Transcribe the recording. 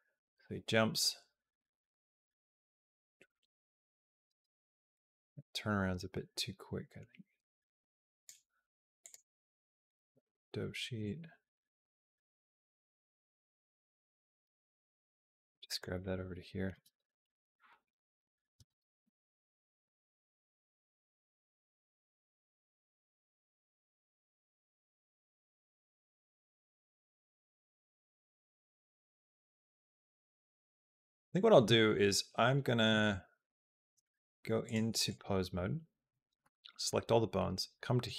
So he jumps. Turnaround's a bit too quick, I think. Dope sheet. Just grab that over to here. I think what I'll do is I'm gonna go into pose mode, select all the bones, come to